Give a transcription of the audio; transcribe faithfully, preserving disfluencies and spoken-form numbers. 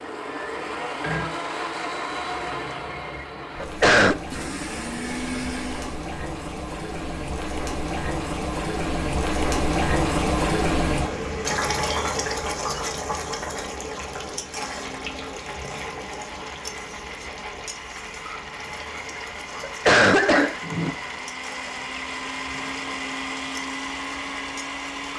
(no speech)